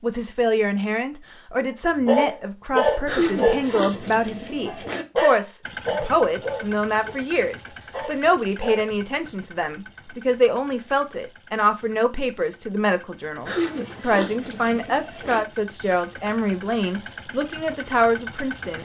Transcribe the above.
Was his failure inherent, or did some net of cross purposes tangle about his feet? Of course, poets have known that for years, but nobody paid any attention to them, because they only felt it and offered no papers to the medical journals. Surprising to find F. Scott Fitzgerald's Amory Blaine looking at the towers of Princeton